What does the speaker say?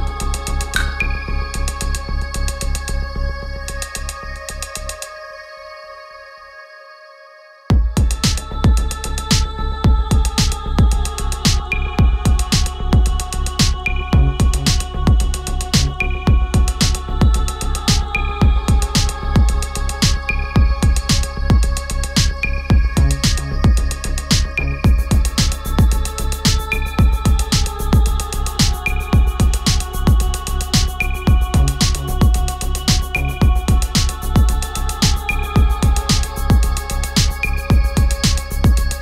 (no speech)